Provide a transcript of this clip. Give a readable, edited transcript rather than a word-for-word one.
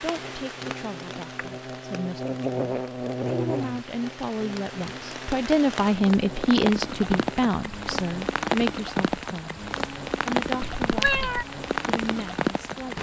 "Don't take the trouble, Doctor," said Mr. Troy. "Take him out and follow you at once. To identify him if he is to be found, sir. Make yourself at home." And the doctor walked off, giving Maggie slight